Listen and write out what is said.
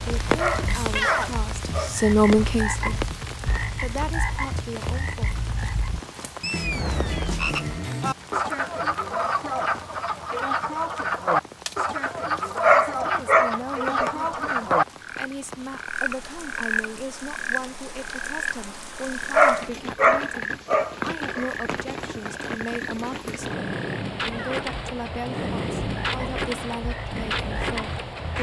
4 hours passed, Sir Norman Kingsley. But that is partly your own fault. And his map of the kind I know is not one who is accustomed or inclined to be calculating. I have no objections to make a marquis and go back to La Belle France out of this latter play and fall.